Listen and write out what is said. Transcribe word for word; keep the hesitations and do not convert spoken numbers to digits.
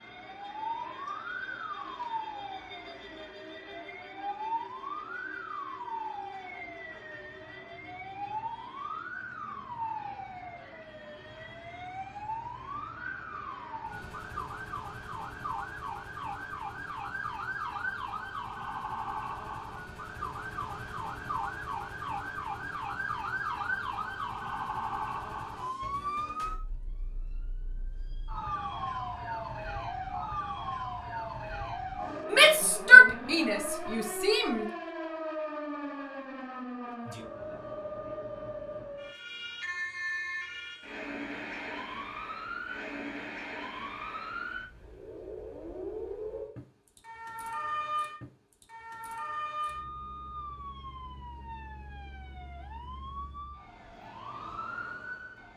Penis, you seem...